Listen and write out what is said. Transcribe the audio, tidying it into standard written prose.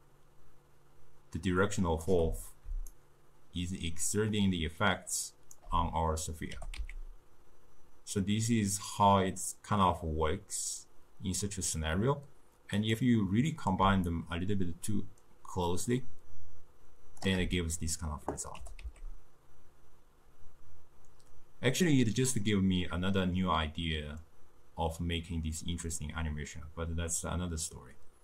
the directional force is exerting the effects on our sphere. So this is how it kind of works in such a scenario. And if you really combine them a little bit too closely, then it gives this kind of result. Actually, it just gave me another new idea of making this interesting animation, but that's another story.